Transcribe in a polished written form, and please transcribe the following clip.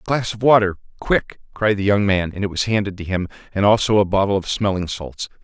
"Glass of water, quick!" cried the young man, and it was handed to him, and also a bottle of smelling salts.